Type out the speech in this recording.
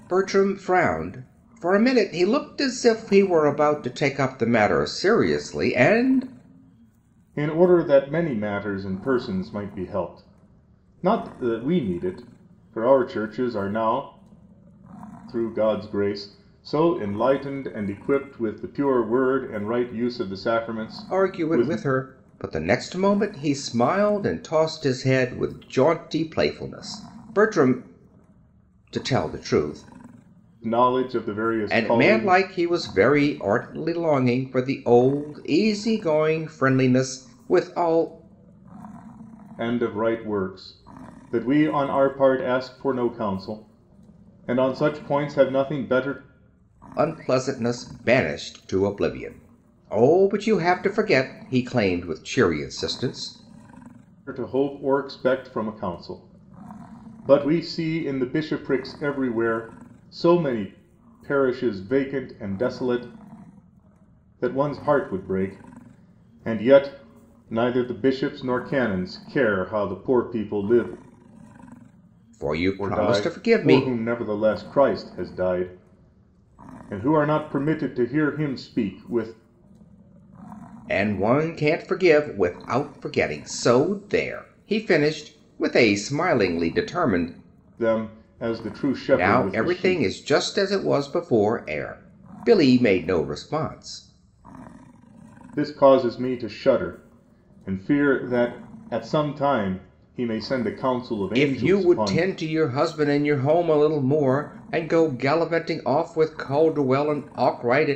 Bertram frowned. For a minute he looked as if he were about to take up the matter seriously, and in order that many matters and persons might be helped. Not that we need it, for our churches are now, through God's grace, so enlightened and equipped with the pure word and right use of the sacraments. Arguing with her, but the next moment he smiled and tossed his head with jaunty playfulness. Bertram, to tell the truth, knowledge of the various and manlike, he was very ardently longing for the old, easy-going friendliness with all, and of right works, that we on our part ask for no counsel, and on such points have nothing better. Unpleasantness banished to oblivion. Oh, but you have to forget, he claimed with cheery insistence, to hope or expect from a council. But we see in the bishoprics everywhere so many parishes vacant and desolate that one's heart would break, and yet neither the bishops nor canons care how the poor people live. For you promised to forgive me. For whom nevertheless Christ has died, and who are not permitted to hear him speak with. And one can't forgive without forgetting, so there, he finished, with a smilingly determined them as the true shepherd. Now everything is just as it was before ere. Billy made no response. This causes me to shudder, and fear that at some time he may send a council of angels. If you would tend to your husband and your home a little more, and go gallivanting off with Calderwell and Arkwright